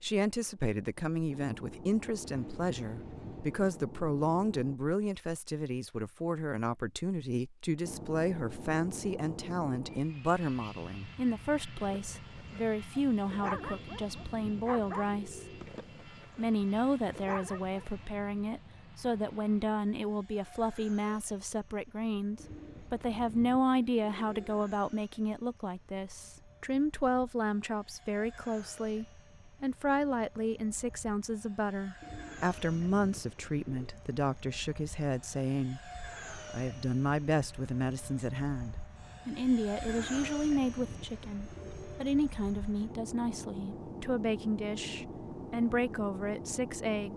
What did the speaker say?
She anticipated the coming event with interest and pleasure because the prolonged and brilliant festivities would afford her an opportunity to display her fancy and talent in butter modeling. In the first place, very few know how to cook just plain boiled rice. Many know that there is a way of preparing it so that when done it will be a fluffy mass of separate grains, but they have no idea how to go about making it look like this. Trim 12 lamb chops very closely and fry lightly in 6 ounces of butter. After months of treatment, the doctor shook his head, saying, "I have done my best with the medicines at hand." In India, it is usually made with chicken, but any kind of meat does nicely. To a baking dish, and break over it 6 eggs.